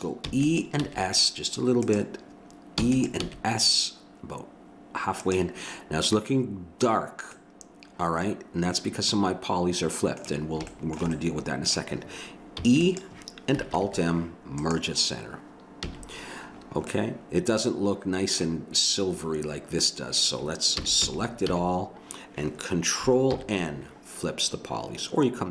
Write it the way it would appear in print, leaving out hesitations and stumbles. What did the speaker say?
go E and S just a little bit, E and S about halfway in. Now it's looking dark, all right, and that's because some of my polys are flipped, and we're going to deal with that in a second. E and Alt-M, merge at center. Okay, it doesn't look nice and silvery like this does, so let's select it all, and Control-N flips the polys, or you come